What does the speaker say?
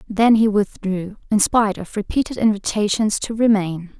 Then he withdrew, in spite of repeated invitations to remain.